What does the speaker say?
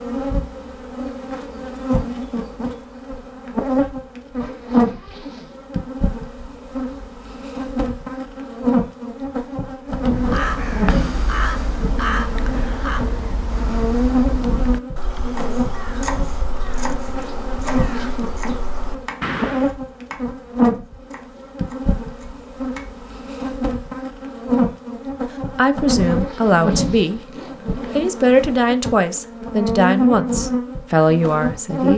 I presume, allow it to be. It is better to die in twice than to die in once. Fellow you are, said he.